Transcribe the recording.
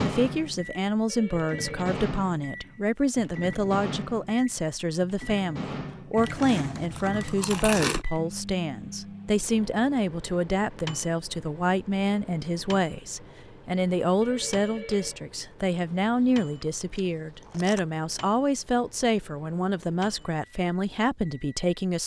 The figures of animals and birds carved upon it represent the mythological ancestors of the family, or clan, in front of whose abode the pole stands. They seemed unable to adapt themselves to the white man and his ways, and in the older settled districts they have now nearly disappeared. Meadow Mouse always felt safer when one of the muskrat family happened to be taking a